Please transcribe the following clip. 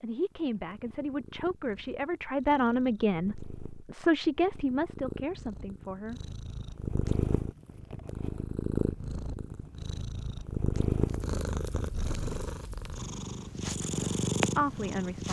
and he came back and said he would choke her if she ever tried that on him again. So she guessed he must still care something for her. Awfully unresponsive.